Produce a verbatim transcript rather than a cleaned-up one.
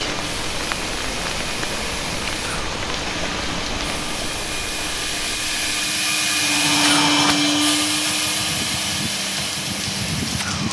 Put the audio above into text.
(no speech)